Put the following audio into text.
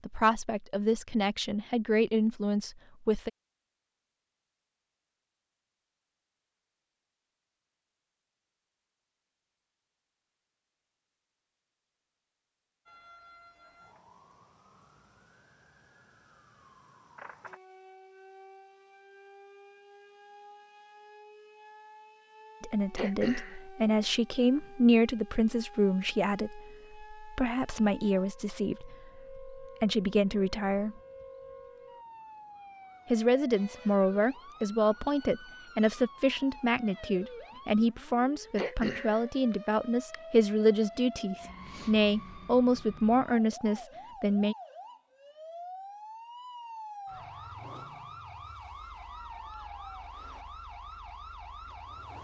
The prospect of this connection had great influence with the an attendant, and as she came near to the prince's room she added, "Perhaps my ear was deceived," and she began to retire. His residence, moreover, is well appointed and of sufficient magnitude, and he performs with punctuality and devoutness his religious duties, nay, almost with more earnestness than many.